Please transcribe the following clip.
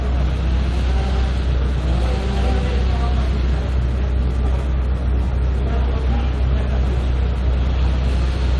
(no speech)